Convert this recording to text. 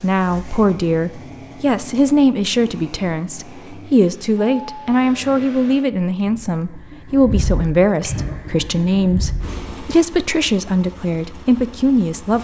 Now, poor dear, yes, his name is sure to be Terence. He is too late, and I am sure he will leave it in the hansom. He will be so embarrassed. Christian names. It is Patricia's undeclared, impecunious love